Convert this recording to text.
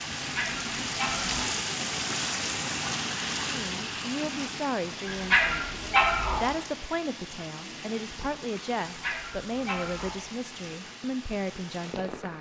You will be sorry for your insolence. That is the point of the tale, and it is partly a jest, but mainly a religious mystery, and parrot on both sides.